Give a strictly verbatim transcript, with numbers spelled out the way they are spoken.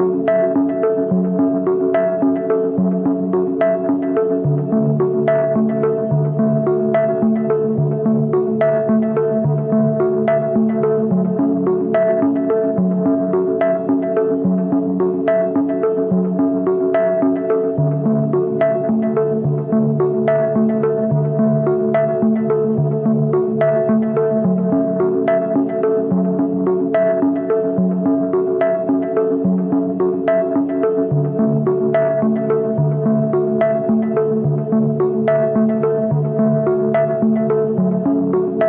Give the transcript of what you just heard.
(no speech)